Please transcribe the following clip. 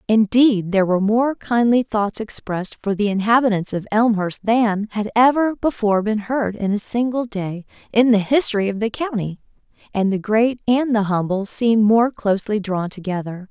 Indeed, there were more kindly thoughts expressed for the inhabitants of Elmhurst than had ever before been heard in a single day in the history of the county, and the great and the humble seemed more closely drawn together.